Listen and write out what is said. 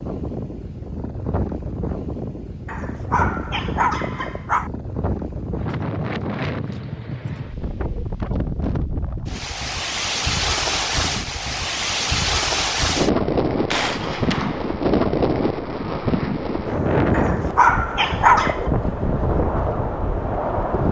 (no speech)